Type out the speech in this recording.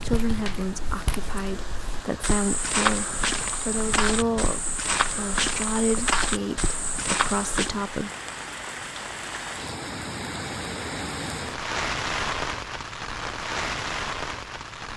Children had once occupied that silent hill, where there was a little slotted gate across the top of.